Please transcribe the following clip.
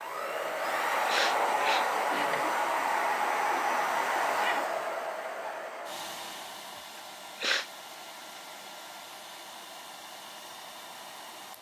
(no speech)